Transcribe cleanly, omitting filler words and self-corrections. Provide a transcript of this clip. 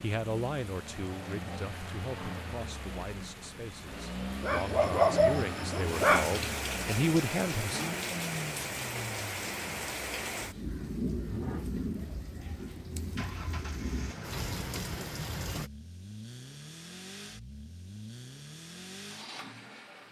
He had a line or two rigged up to help him across the widest spaces. Long earrings, they were called, and he would hand himself.